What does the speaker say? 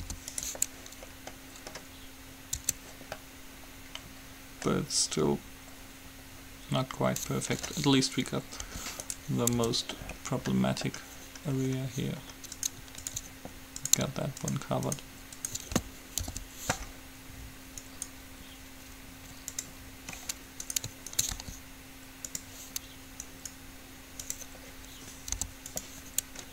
but still not quite perfect. At least we got the most problematic area here. Got that one covered.